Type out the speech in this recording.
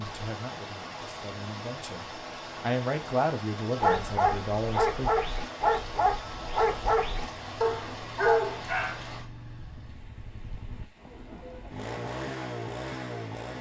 I have not written a threatening adventure. I am right glad of your deliverance out of your dolorous prison.